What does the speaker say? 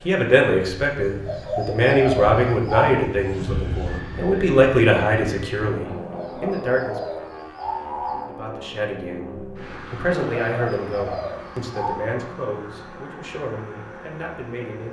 He evidently expected that the man he was robbing would value the thing he was looking for, and would be likely to hide it securely. In the darkness, about the shed again, and presently I heard him go, since that the man's clothes, which were shorn, had not been made in